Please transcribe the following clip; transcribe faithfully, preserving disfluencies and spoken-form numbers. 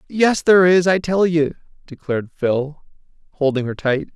"Yes, there is, I tell you," declared Phil, holding her tight.